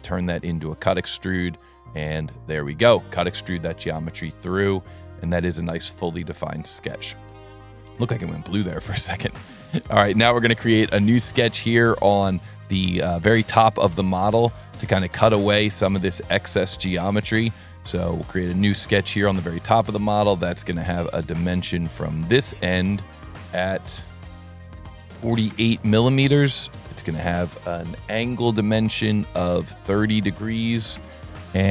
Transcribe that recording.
turn that into a cut extrude, and there we go. Cut extrude that geometry through, and that is a nice fully defined sketch. Looked like it went blue there for a second. All right, now we're going to create a new sketch here on the very top of the model to kind of cut away some of this excess geometry. So we'll create a new sketch here on the very top of the model. That's going to have a dimension from this end at 48 millimeters. It's going to have an angle dimension of 30 degrees.